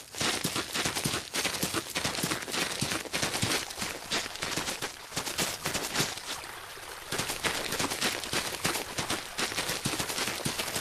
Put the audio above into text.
(no speech)